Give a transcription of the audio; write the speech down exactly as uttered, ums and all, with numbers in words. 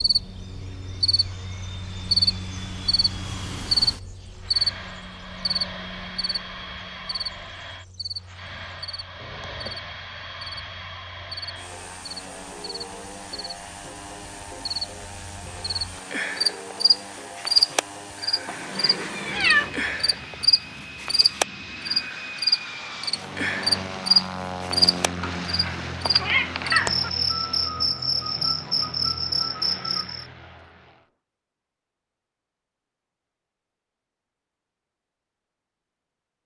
(no speech)